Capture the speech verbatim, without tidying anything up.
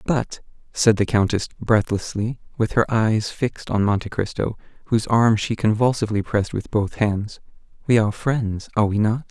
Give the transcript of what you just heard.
"But," said the Countess breathlessly, with her eyes fixed on Monte Cristo, whose arm she convulsively pressed with both hands, "we are friends, are we not?